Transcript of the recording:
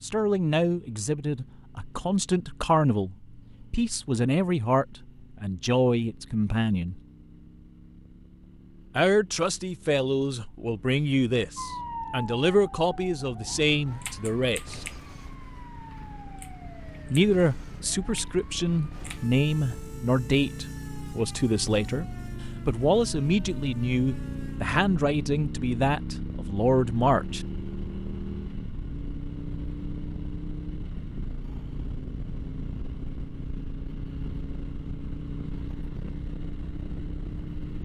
Stirling now exhibited a constant carnival. Peace was in every heart, and joy its companion. Our trusty fellows will bring you this, and deliver copies of the same to the rest. Neither superscription, name, nor date was to this letter, but Wallace immediately knew the handwriting to be that of Lord March.